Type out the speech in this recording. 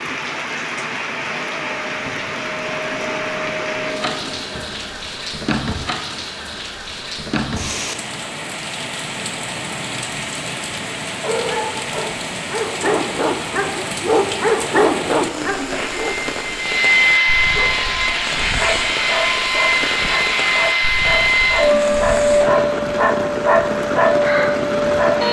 (no speech)